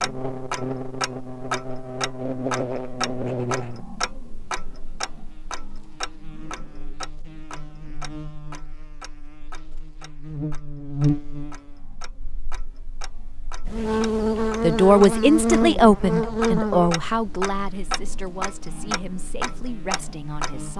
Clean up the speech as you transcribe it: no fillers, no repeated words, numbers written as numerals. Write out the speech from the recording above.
The door was instantly opened, and oh, how glad his sister was to see him safely resting on his